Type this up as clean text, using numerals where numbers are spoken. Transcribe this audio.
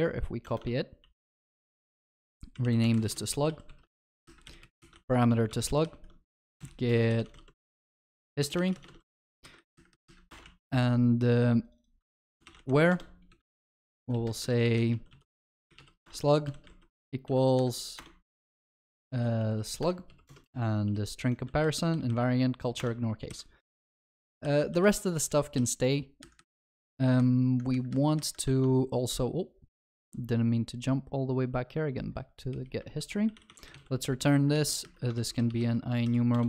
If we copy it, rename this to slug, parameter to slug, get history, and where we will say slug equals slug, and the string comparison, invariant, culture, ignore case. The rest of the stuff can stay. We want to also, didn't mean to jump all the way back here again, back to the get history. Let's return this. This can be an IEnumerable